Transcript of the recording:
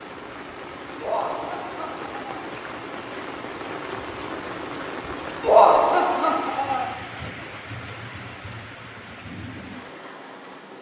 (no speech)